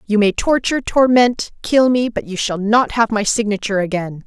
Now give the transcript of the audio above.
You may torture, torment, kill me, but you shall not have my signature again.